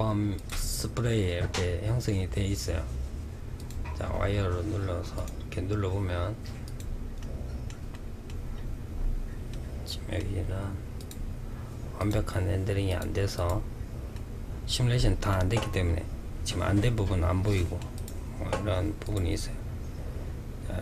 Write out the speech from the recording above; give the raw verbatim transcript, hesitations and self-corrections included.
음, 스프레이 이렇게 형성이 되어 있어요. 자, 와이어로 눌러서 이렇게 눌러보면 지금 여기는 완벽한 렌더링이 안 돼서 시뮬레이션 다 안 됐기 때문에 지금 안 된 부분은 안 보이고 뭐 이런 부분이 있어요.